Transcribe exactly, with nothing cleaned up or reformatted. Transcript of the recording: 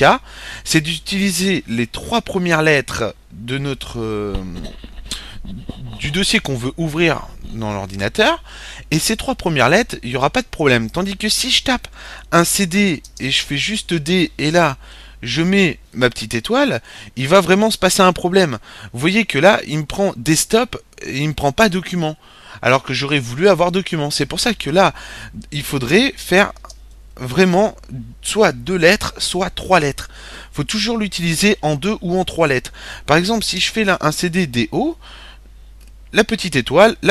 cas, c'est d'utiliser les trois premières lettres de notre euh, du dossier qu'on veut ouvrir dans l'ordinateur, et ces trois premières lettres, il n'y aura pas de problème. Tandis que si je tape un C D et je fais juste D, et là je mets ma petite étoile, il va vraiment se passer un problème. Vous voyez que là, il me prend desktop et il ne me prend pas document, alors que j'aurais voulu avoir document. C'est pour ça que là, il faudrait faire vraiment soit deux lettres, soit trois lettres. Il faut toujours l'utiliser en deux ou en trois lettres. Par exemple, si je fais là un C D D O, la petite étoile, la